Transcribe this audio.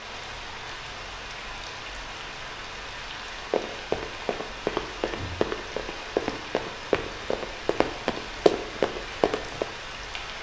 (no speech)